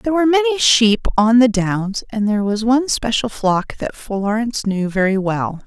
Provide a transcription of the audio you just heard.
There were many sheep on the downs, and there was one special flock that Florence knew very well.